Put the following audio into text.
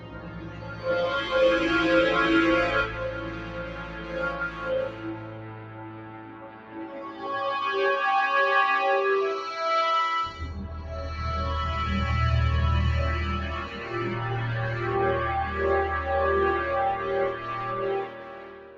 (no speech)